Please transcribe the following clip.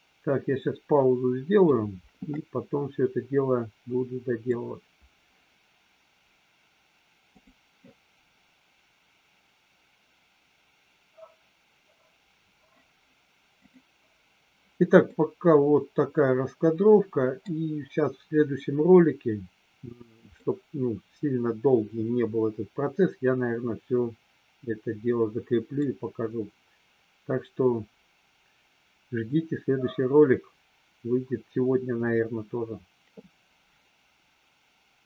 Так, я сейчас паузу сделаю и потом все это дело буду доделывать. Итак, пока вот такая раскадровка, и сейчас в следующем ролике, чтобы сильно долгий не был этот процесс, я, наверное, все это дело закреплю и покажу. Так что ждите, следующий ролик выйдет сегодня, наверное, тоже.